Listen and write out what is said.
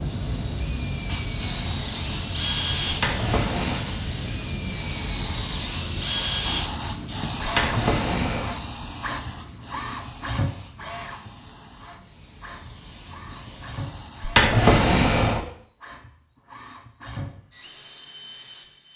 (no speech)